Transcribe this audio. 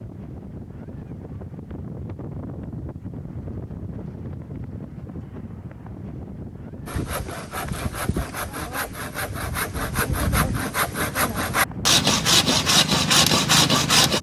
(no speech)